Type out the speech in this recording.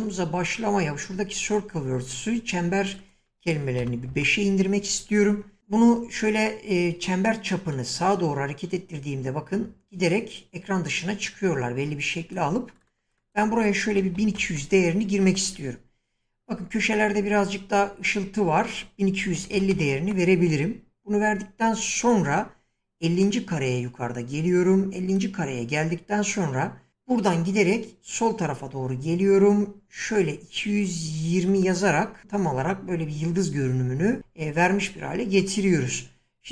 başlamaya şuradaki circle words'ü çember kelimelerini bir 5'e indirmek istiyorum. Bunu şöyle çember çapını sağa doğru hareket ettirdiğimde bakın giderek ekran dışına çıkıyorlar. Belli bir şekli alıp ben buraya şöyle bir 1200 değerini girmek istiyorum. Bakın köşelerde birazcık daha ışıltı var. 1250 değerini verebilirim. Bunu verdikten sonra 50. kareye yukarıda geliyorum. 50. kareye geldikten sonra buradan giderek sol tarafa doğru geliyorum. Şöyle 220 yazarak tam olarak böyle bir yıldız görünümünü vermiş bir hale getiriyoruz.